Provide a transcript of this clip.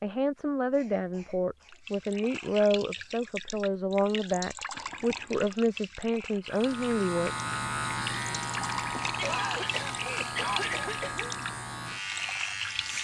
A handsome leather davenport, with a neat row of sofa pillows along the back, which were of Mrs. Panton's own handiwork.